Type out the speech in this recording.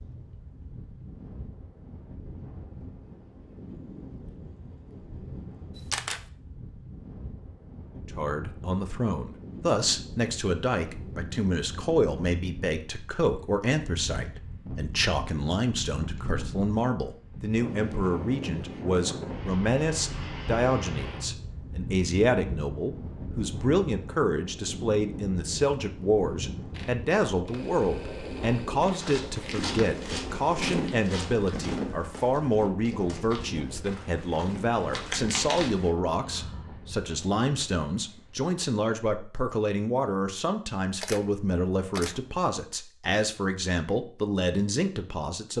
Utard on the throne. Thus, next to a dike, bituminous coal may be baked to coke or anthracite, and chalk and limestone to crystalline marble. The new emperor regent was Romanus Diogenes, an Asiatic noble whose brilliant courage displayed in the Seljuk Wars had dazzled the world and caused it to forget that caution and ability are far more regal virtues than headlong valor. Since soluble rocks, such as limestones, joints enlarged by percolating water are sometimes filled with metalliferous deposits, as for example the lead and zinc deposits of